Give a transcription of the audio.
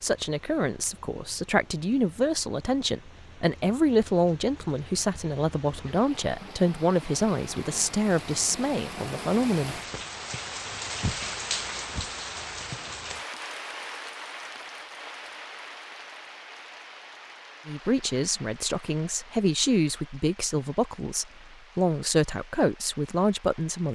Such an occurrence, of course, attracted universal attention, and every little old gentleman who sat in a leather-bottomed armchair turned one of his eyes with a stare of dismay upon the phenomenon. Knee breeches, red stockings, heavy shoes with big silver buckles, long surtout coats with large buttons among